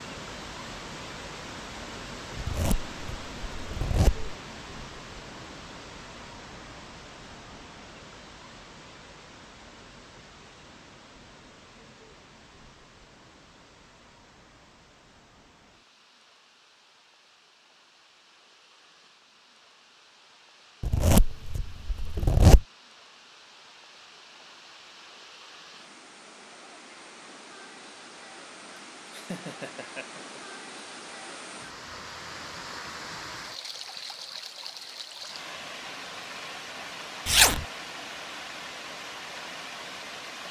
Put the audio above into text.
(no speech)